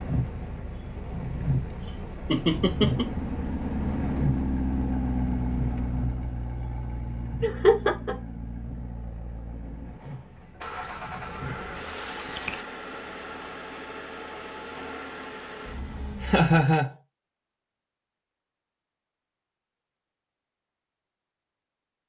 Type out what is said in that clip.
(no speech)